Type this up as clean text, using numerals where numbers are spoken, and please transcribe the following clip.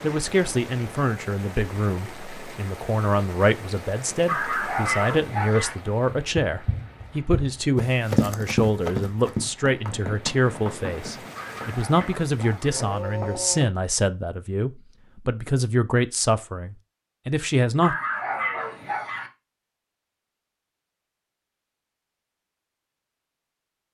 There was scarcely any furniture in the big room. In the corner on the right was a bedstead. Beside it, nearest the door, a chair. He put his 2 hands on her shoulders and looked straight into her tearful face. "It was not because of your dishonor and your sin I said that of you, but because of your great suffering. And if she has not..."